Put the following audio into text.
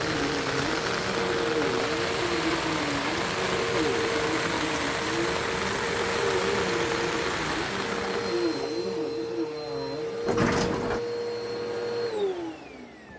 (no speech)